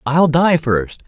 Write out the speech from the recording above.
I'll die first.